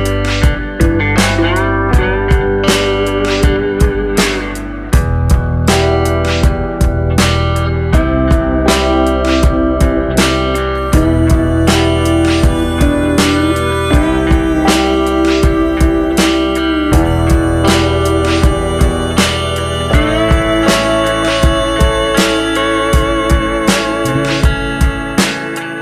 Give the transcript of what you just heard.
(no speech)